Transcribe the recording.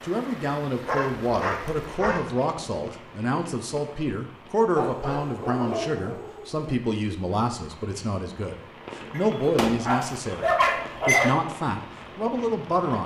To every gallon of cold water, put a quart of rock salt, an ounce of saltpeter, quarter of a pound of brown sugar. Some people use molasses, but it's not as good. No boiling is necessary. If not fat, rub a little butter on it.